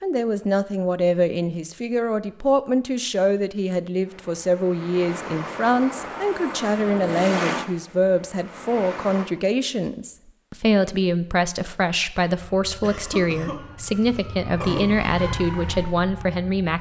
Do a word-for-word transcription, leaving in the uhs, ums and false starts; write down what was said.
and there was nothing whatever in his figure or deportment to show that he had lived for several years in France and could chatter in a language whose verbs had four conjugations. Failed to be impressed afresh by the forceful exterior, significant of the inner attitude which had won for Henry Mac